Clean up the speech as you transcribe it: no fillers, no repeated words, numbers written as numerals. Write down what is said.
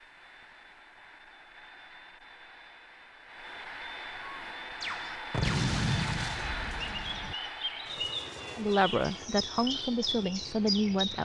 The Labrador that hung from the ceiling suddenly went out.